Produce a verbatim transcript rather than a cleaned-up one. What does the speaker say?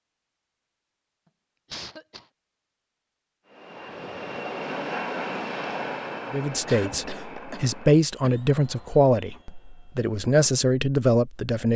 Vivid states is based on a difference of quality, that it was necessary to develop the definition